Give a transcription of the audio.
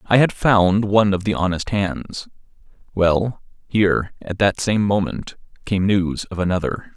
I had found one of the honest hands. Well, here, at that same moment, came news of another.